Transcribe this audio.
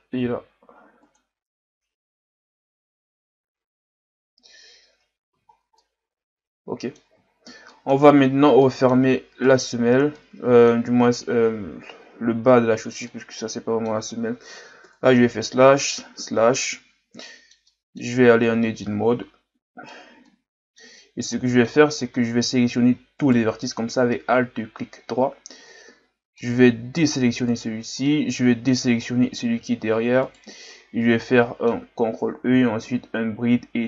4. Ok. On va maintenant refermer la semelle, du moins le bas de la chaussure, puisque ça c'est pas vraiment la semelle. Là je vais faire slash, je vais aller en edit mode, et ce que je vais faire c'est que je vais sélectionner tous les vertices comme ça avec alt clic droit. Je vais désélectionner celui-ci, je vais désélectionner celui qui est derrière, je vais faire un CTRL E et ensuite un breed et